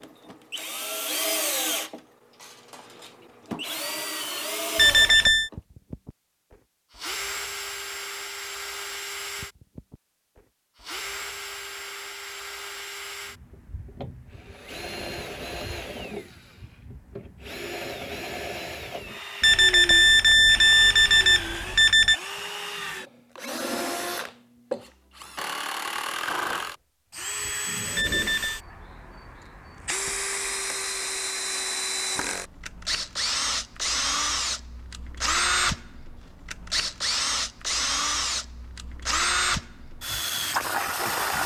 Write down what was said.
(no speech)